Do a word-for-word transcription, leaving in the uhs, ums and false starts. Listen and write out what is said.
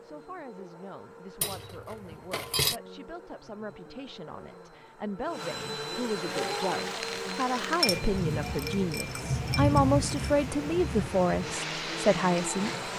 So far as is known, this was her only work, but she built up some reputation on it, and Belvane, who was a good judge, had a high opinion of her genius. I'm almost afraid to leave the forest, said Hyacinth.